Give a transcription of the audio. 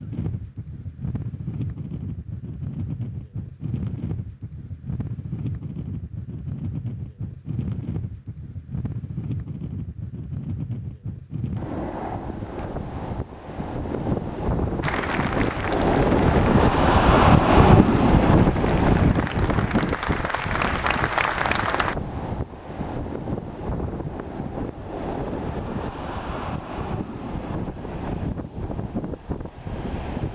(no speech)